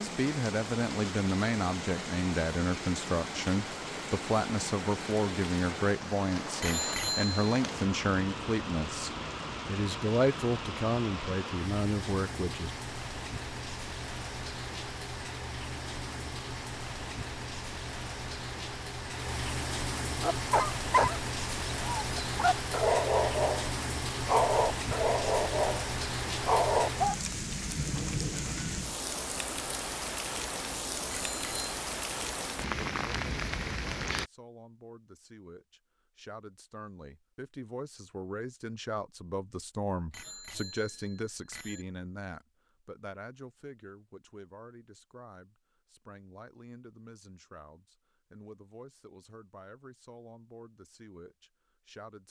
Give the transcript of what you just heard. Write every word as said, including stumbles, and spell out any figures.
Speed had evidently been the main object aimed at in her construction, the flatness of her floor giving her great buoyancy, and her length ensuring fleetness. It is delightful to contemplate the amount of work which is on board the Sea Witch shouted sternly. Fifty voices were raised in shouts above the storm, suggesting this expedient and that, but that agile figure, which we have already described, sprang lightly into the mizzen shrouds, and with a voice that was heard by every soul on board the Sea Witch, shouted